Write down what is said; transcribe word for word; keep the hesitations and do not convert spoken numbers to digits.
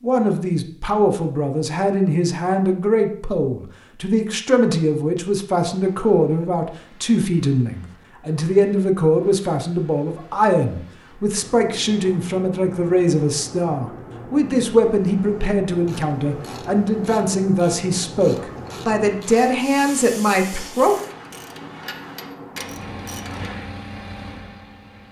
One of these powerful brothers had in his hand a great pole, to the extremity of which was fastened a cord of about two feet in length, and to the end of the cord was fastened a ball of iron, with spikes shooting from it like the rays of a star. With this weapon he prepared to encounter, and advancing thus he spoke. By the dead hands at my throat,